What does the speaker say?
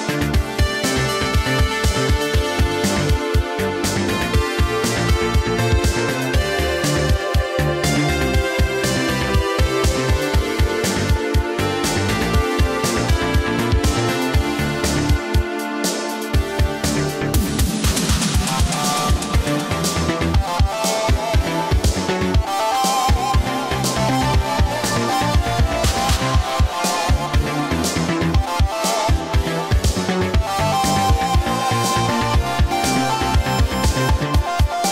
(no speech)